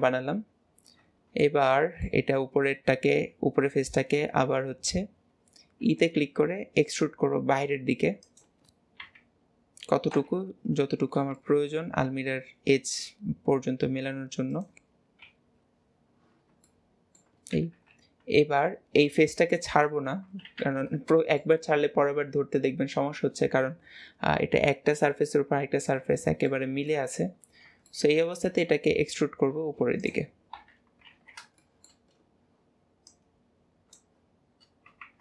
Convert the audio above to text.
বানালাম। এবার এটা উপরের ফেসটাকে আবার হচ্ছে ইতে ক্লিক করে এক্সট্রুড করব বাইরের দিকে, যতটুকু আমার প্রয়োজন আলমিরার এজ পর্যন্ত মেলানোর জন্য। এবার এই ফেসটাকে ছাড়বো না, কারণ একবার ছাড়লে পরেরবার ধরতে দেখবেন সমস্যা হচ্ছে, কারণ এটা একটা সারফেসের উপর একটা সারফেস একেবারে মিলে আছে। সো এই অবস্থাতে এটাকে এক্সট্রুড করব উপরের দিকে।